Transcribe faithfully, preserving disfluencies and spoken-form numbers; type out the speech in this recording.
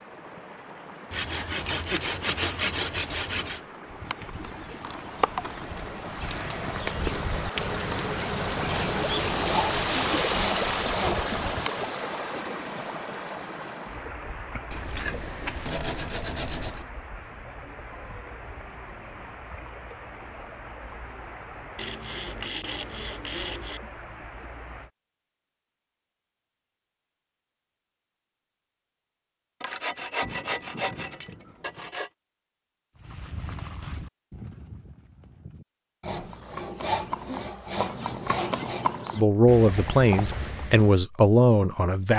Role of the planes and was alone on a vast